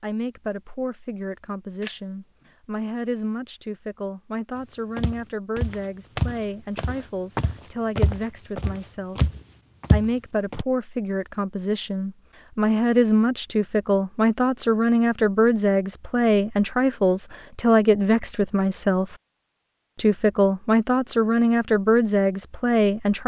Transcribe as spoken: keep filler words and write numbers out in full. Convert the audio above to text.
I make but a poor figure at composition. My head is much too fickle. My thoughts are running after birds' eggs, play, and trifles, till I get vexed with myself. I make but a poor figure at composition. My head is much too fickle. My thoughts are running after birds' eggs, play, and trifles, till I get vexed with myself. Too fickle. My thoughts are running after birds' eggs, play, and trifles.